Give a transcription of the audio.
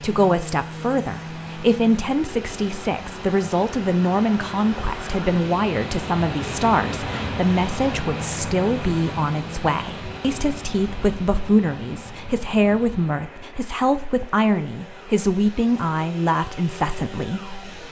To go a step further, if in 1066 the result of the Norman conquest had been wired to some of these stars, the message would still be on its way. He faced his teeth with buffooneries, his hair with mirth, his health with irony, his weeping eye laughed incessantly.